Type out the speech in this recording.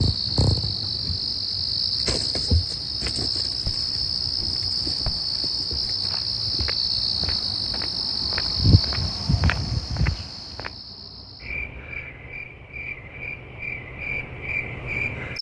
(no speech)